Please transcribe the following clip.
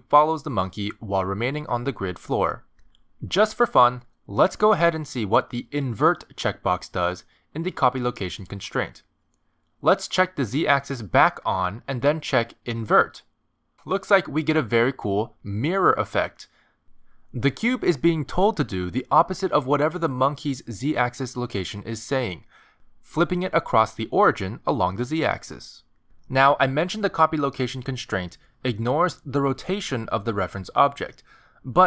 follows the monkey while remaining on the grid floor. Just for fun, let's go ahead and see what the invert checkbox does in the copy location constraint. Let's check the z-axis back on and then check invert. Looks like we get a very cool mirror effect. The cube is being told to do the opposite of whatever the monkey's z-axis location is saying, flipping it across the origin along the z-axis. Now, I mentioned the copy location constraint ignores the rotation of the reference object, but